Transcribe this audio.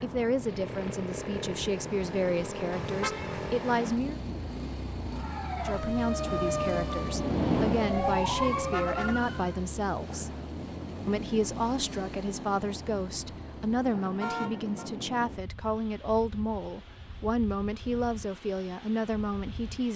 If there is a difference in the speech of Shakespeare's various characters, it lies merely which are pronounced for these characters, again by Shakespeare and not by themselves. One moment he is awestruck at his father's ghost, another moment he begins to chaff it, calling it old mole. One moment he loves Ophelia, another moment he teases